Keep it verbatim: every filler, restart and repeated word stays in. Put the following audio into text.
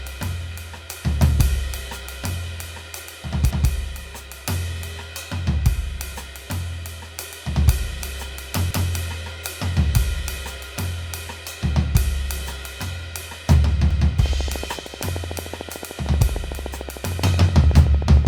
(no speech)